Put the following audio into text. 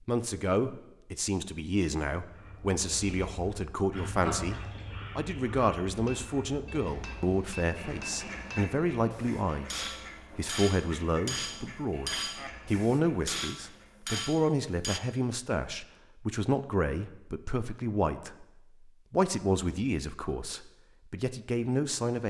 Months ago, it seems to be years now, when Cecilia Holt had caught your fancy, I did regard her as the most fortunate girl. Broad, fair face, and very light blue eyes. His forehead was low, but broad. He wore no whiskers, but bore on his lip a heavy moustache, which was not grey, but perfectly white. White it was with years, of course, but yet it gave no sign of age.